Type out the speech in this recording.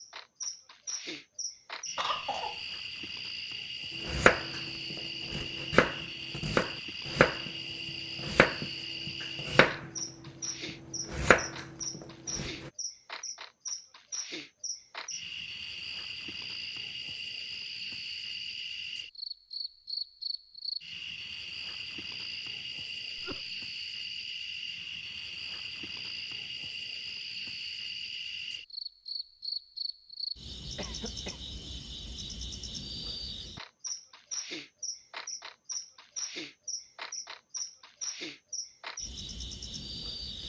(no speech)